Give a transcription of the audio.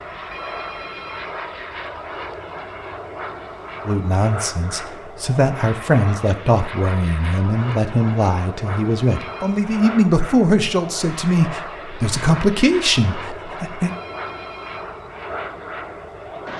Blue nonsense, so that our friends left off worrying him and let him lie till he was ready. Only the evening before, Schultz said to me, "There's a complication."